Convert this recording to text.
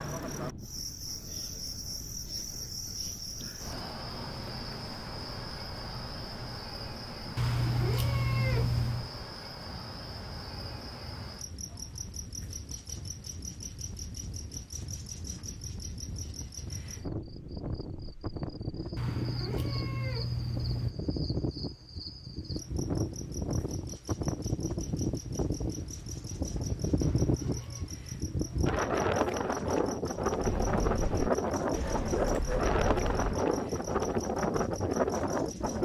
(no speech)